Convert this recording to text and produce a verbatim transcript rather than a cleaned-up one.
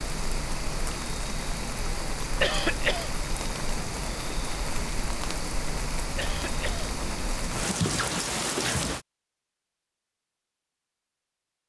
(no speech)